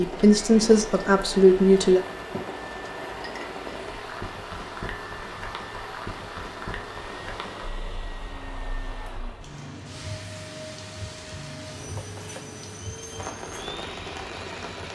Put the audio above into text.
instances of absolute mutilation.